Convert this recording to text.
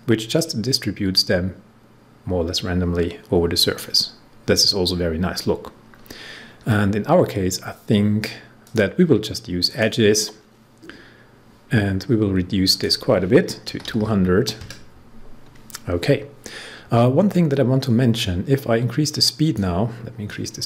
which just distributes them more or less randomly over the surface. This is also a very nice look. And in our case, I think that we will just use edges, and we will reduce this quite a bit to 200. Okay. One thing that I want to mention, if I increase the speed now, let me increase the